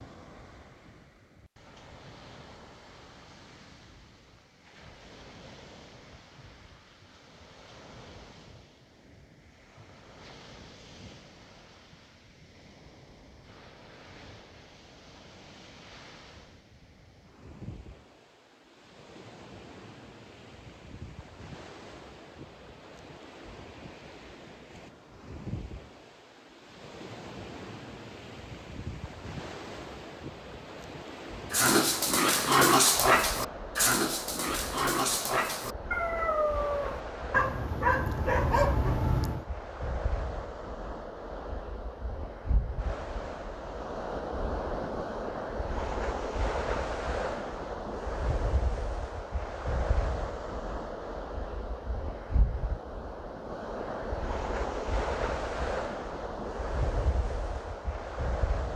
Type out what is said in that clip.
(no speech)